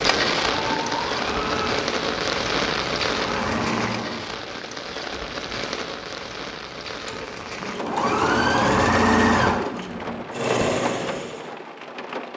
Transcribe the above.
(no speech)